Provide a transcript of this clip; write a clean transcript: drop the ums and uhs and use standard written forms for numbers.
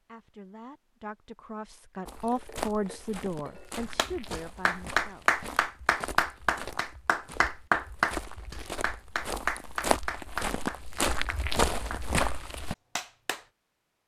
After that, Dr. Crofts got off towards the door and stood there by himself.